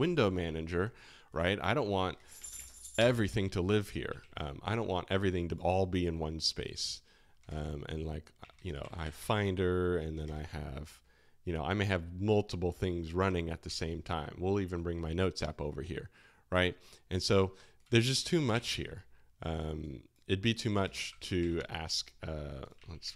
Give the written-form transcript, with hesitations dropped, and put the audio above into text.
window manager, right? I don't want everything to live here. I don't want everything to all be in one space. And like, you know, I have Finder, and then I have, you know, I may have multiple things running at the same time. We'll even bring my Notes app over here, right? And so there's just too much here. It'd be too much to ask, let's